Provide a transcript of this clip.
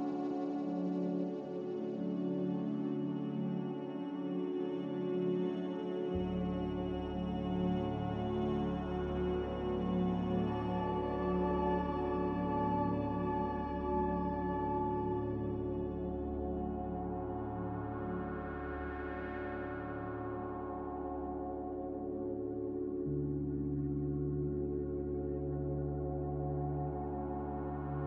(no speech)